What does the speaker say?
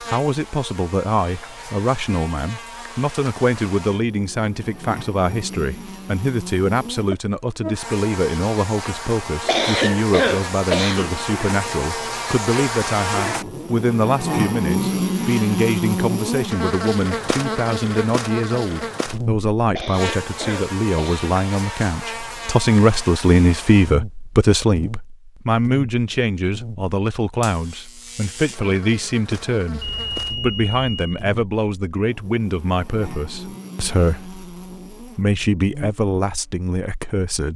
How was it possible that I, a rational man, not unacquainted with the leading scientific facts of our history, and hitherto an absolute and utter disbeliever in all the hocus-pocus which in Europe goes by the name of the supernatural, could believe that I had, within the last few minutes, been engaged in conversation with a woman 2,000 and odd years old? There was a light by which I could see that Leo was lying on the couch, tossing restlessly in his fever, but asleep. My moods and changes are the little clouds, and fitfully these seem to turn, but behind them ever blows the great wind of my purpose. Her, may she be everlastingly accursed.